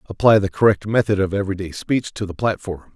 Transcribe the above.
Apply the correct method of everyday speech to the platform.